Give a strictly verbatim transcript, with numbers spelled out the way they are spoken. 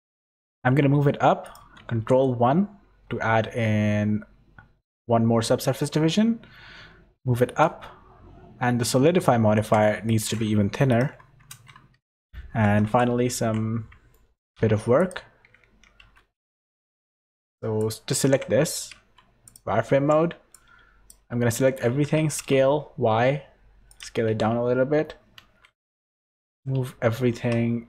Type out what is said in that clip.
I'm going to move it up, control one to add in one more subsurface division, move it up, and the solidify modifier needs to be even thinner. And finally, some bit of work. So to select this, wireframe mode, I'm going to select everything, scale Y, scale it down a little bit, move everything